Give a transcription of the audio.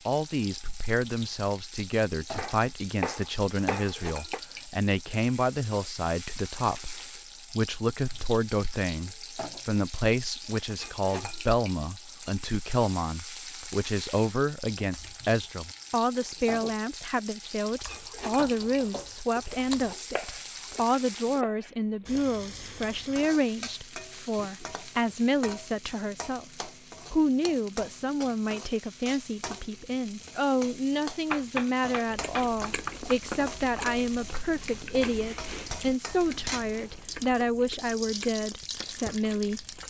All these prepared themselves together to fight against the children of Israel. And they came by the hillside to the top, which looketh toward Dothain, from the place which is called Belma, unto Kilmon, which is over against Esdrael. All the spare lamps had been filled, all the rooms swept and dusted, all the drawers in the bureaus freshly arranged, for, as Milly said to herself, who knew but someone might take a fancy to peep in? "Oh, nothing is the matter at all, except that I am a perfect idiot, and so tired that I wish I were dead," said Milly,